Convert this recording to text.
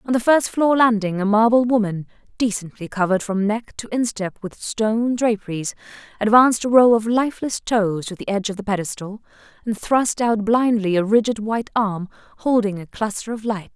On the first floor landing, a marble woman, decently covered from neck to instep with stone draperies, advanced a row of lifeless toes to the edge of the pedestal, and thrust out blindly a rigid white arm holding a cluster of light.